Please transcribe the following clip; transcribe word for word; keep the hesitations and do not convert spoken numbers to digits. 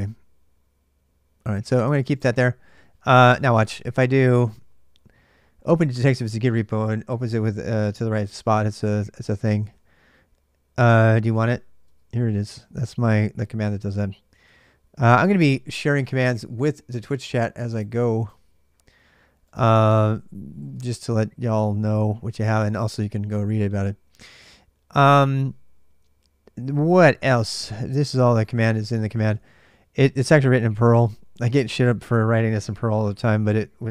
Okay. All right, so I'm going to keep that there. Uh, now watch. If I do open detects if it's a Git repo and opens it with uh, to the right spot, it's a it's a thing. Uh, do you want it? Here it is. That's my the command that does that. Uh, I'm going to be sharing commands with the Twitch chat as I go, uh, just to let y'all know what you have, and also you can go read about it. Um, what else? This is all the command is in the command. It, it's actually written in Perl. I get shit up for writing this in Perl all the time, but it